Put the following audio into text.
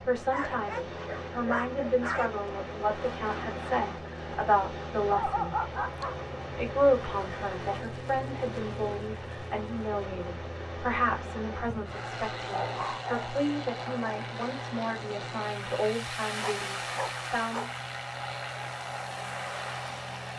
For some time, her mind had been struggling with what the Count had said about the lesson. It grew upon her that her friend had been bullied and humiliated, perhaps in the presence of spectators. Her plea that he might once more be assigned to old-time duties found